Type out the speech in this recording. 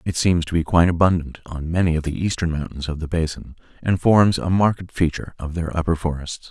It seems to be quite abundant on many of the eastern mountains of the basin and forms a marked feature of their upper forests.